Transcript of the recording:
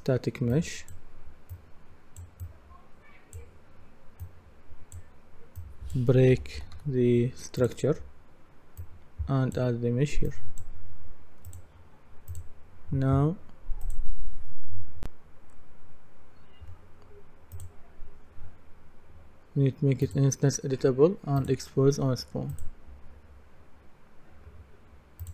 static mesh. Break the structure and add the mesh here. Now we need to make it instance editable and expose on spawn.